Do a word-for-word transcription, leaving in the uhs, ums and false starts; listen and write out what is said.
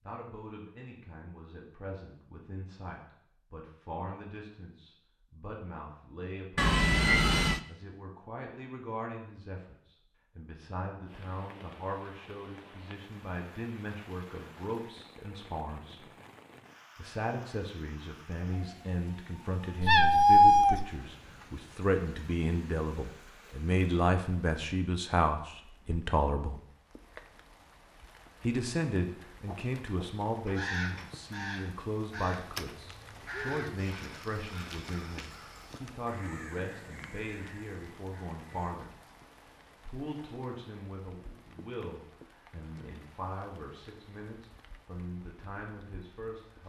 Not a boat of any kind was at present within sight, but far in the distance Budmouth lay upon the as it were quietly regarding his efforts, and beside the town the harbor showed its position by a dim meshwork of ropes and spars. The sad accessories of Fanny's End confronted him as vivid pictures which threatened to be indelible, and made life in Bathsheba's house intolerable. He descended and came to a small basin of sea enclosed by the cliffs. Troy's nature freshened within him. He thought he would rest and bathe here before going farther. Pulled towards him with a will, and in five or six minutes from the time of his first